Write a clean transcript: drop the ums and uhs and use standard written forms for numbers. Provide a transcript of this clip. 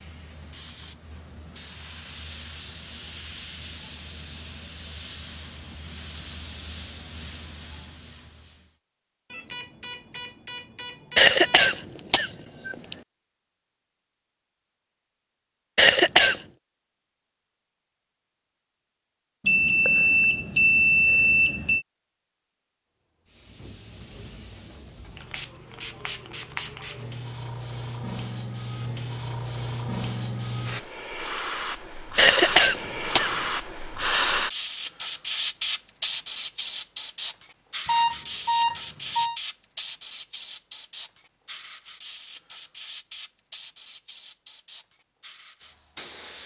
(no speech)